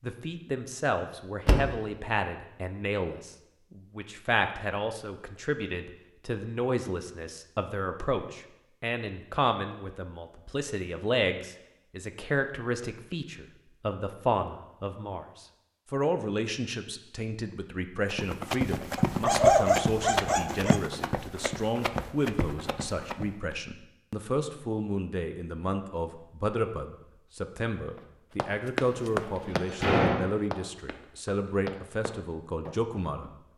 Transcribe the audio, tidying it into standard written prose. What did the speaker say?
The feet themselves were heavily padded and nailless, which fact had also contributed to the noiselessness of their approach, and in common with the multiplicity of legs, is a characteristic feature of the fauna of Mars. For all relationships tainted with repression of freedom must become sources of degeneracy to the strong who impose such repression. On the first full moon day in the month of Bhadrapad, September, the agricultural population of the Bellary district celebrate a festival called Jokumara,